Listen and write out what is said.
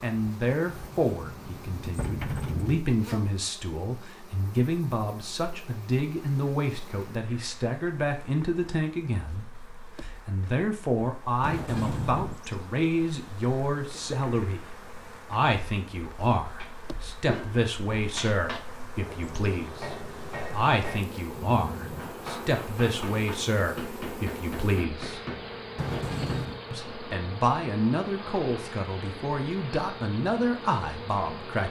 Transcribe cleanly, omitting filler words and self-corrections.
And therefore, he continued, leaping from his stool and giving Bob such a dig in the waistcoat that he staggered back into the tank again, and therefore I am about to raise your salary. I think you are. Step this way, sir, if you please. I think you are. Step this way, sir, if you please. And buy another coal scuttle before you dot another I, Bob cracked.